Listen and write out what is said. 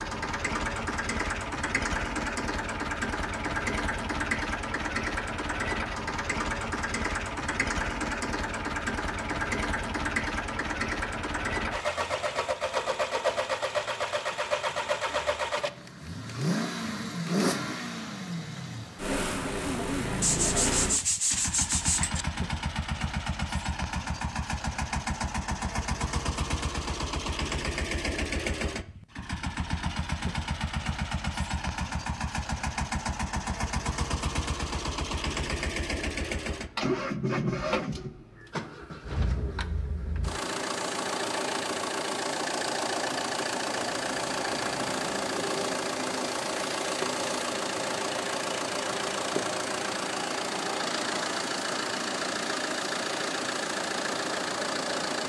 (no speech)